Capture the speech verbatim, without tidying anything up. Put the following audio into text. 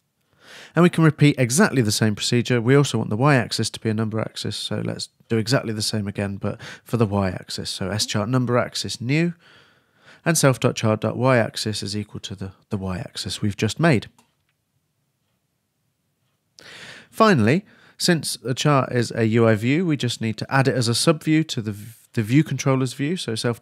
And we can repeat exactly the same procedure. We also want the y-axis to be a number axis, so let's do exactly the same again, but for the y-axis. So schart number axis new, and self.chart.y-axis is equal to the, the y-axis we've just made. Finally, since a chart is a U I view, we just need to add it as a subview to the, the view controller's view. So self